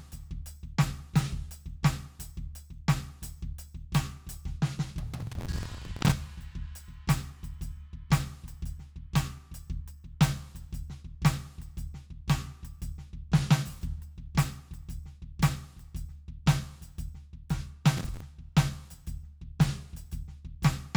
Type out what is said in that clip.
(no speech)